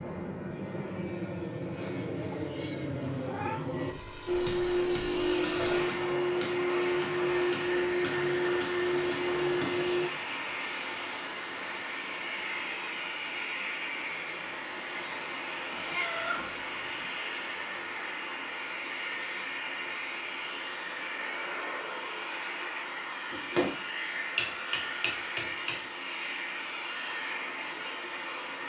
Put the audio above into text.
(no speech)